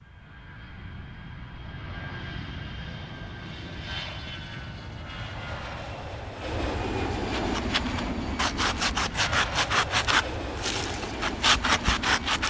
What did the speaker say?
(no speech)